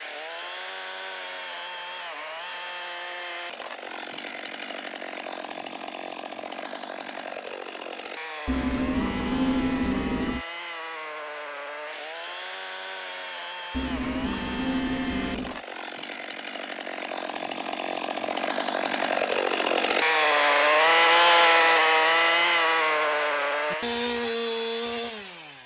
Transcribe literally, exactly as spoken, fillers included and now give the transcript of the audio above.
(no speech)